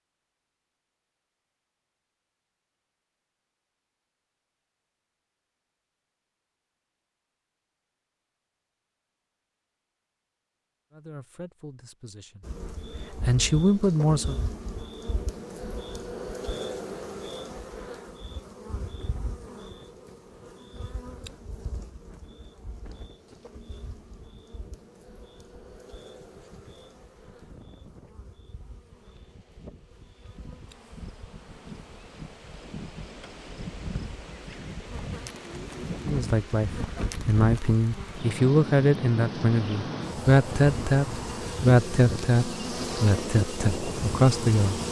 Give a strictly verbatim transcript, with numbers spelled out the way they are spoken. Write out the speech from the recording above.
Rather a fretful disposition, and she whimpered more so. It was like life, in my opinion, if you look at it in that point of view. Rat-tat-tat, rat-tat-tat, rat-tat-tat, across the yard.